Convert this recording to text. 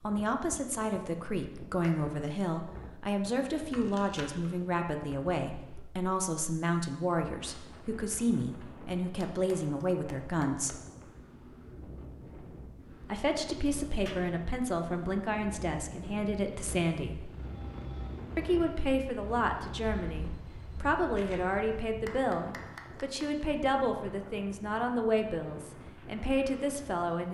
On the opposite side of the creek, going over the hill, I observed a few lodges moving rapidly away, and also some mounted warriors, who could see me, and who kept blazing away with their guns. I fetched a piece of paper and a pencil from Blinkiron's desk and handed it to Sandy. Ricky would pay for the lot to Germany. Probably had already paid the bill, but she would pay double for the things not on the way bills, and pay to this fellow in